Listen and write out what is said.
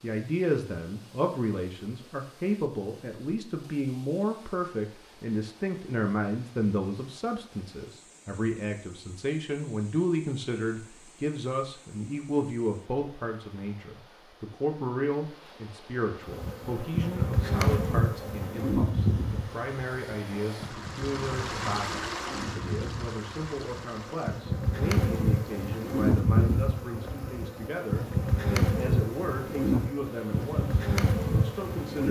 The ideas, then, of relations are capable at least of being more perfect and distinct in our minds than those of substances. Every act of sensation, when duly considered, gives us an equal view of both parts of nature, the corporeal and spiritual, cohesion of solid parts and impulse, the primary ideas peculiar to the body. Ideas, whether simple or complex, may be the occasion why the mind thus brings two things together, and, as it were, takes a view of them at once. Still consider